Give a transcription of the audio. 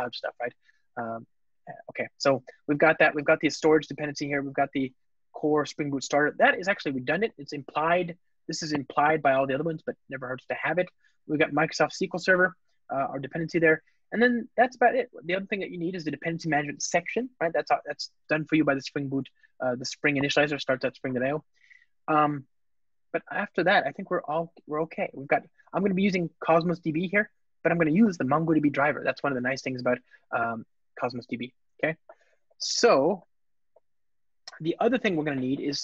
stuff, right? Okay, so we've got that. We've got the storage dependency here. We've got the core Spring Boot starter. That is actually redundant. It's implied. This is implied by all the other ones, but never hurts to have it. We've got Microsoft SQL Server, our dependency there. And then that's about it. The other thing that you need is the dependency management section, right? That's done for you by the Spring Boot. The Spring Initializer starts at spring.io. But after that, I think we're okay. I'm going to be using Cosmos DB here, but I'm going to use the MongoDB driver. That's one of the nice things about Cosmos DB. Okay, so the other thing we're going to need is